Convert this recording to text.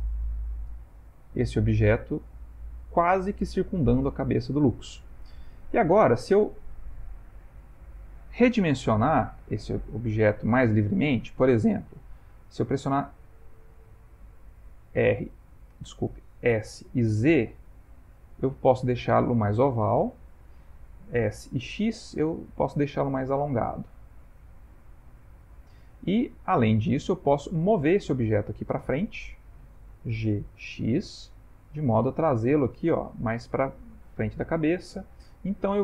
esse objeto quase que circundando a cabeça do Lux. E agora, se eu redimensionar esse objeto mais livremente, por exemplo, se eu pressionar S e Z, eu posso deixá-lo mais oval, S e X eu posso deixá-lo mais alongado. E, além disso, eu posso mover esse objeto aqui para frente, GX, de modo a trazê-lo aqui, ó, mais para frente da cabeça. Então eu